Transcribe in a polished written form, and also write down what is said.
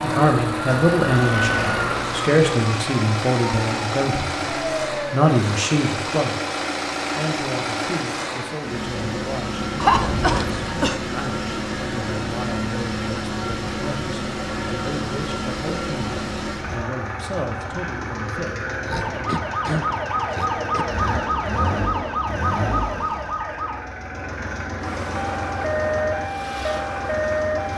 Army had little ammunition, scarcely exceeding 40 rounds of gunpowder, not even shoes or clothes, and to walk the field, the soldiers had to watch. Themselves totally unfit.